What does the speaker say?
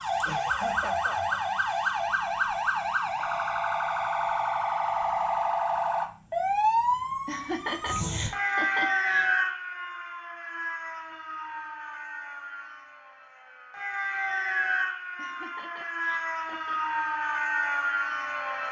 (no speech)